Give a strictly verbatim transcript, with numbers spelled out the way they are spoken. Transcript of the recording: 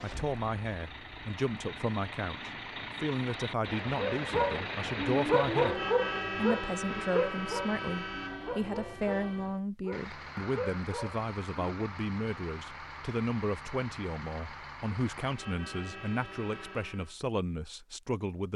I tore my hair and jumped up from my couch, feeling that if I did not do something, I should go off my head. And the peasant drove him smartly. He had a fair and long beard. And with them the survivors of our would-be murderers, to the number of twenty or more, on whose countenances a natural expression of sullenness struggled with the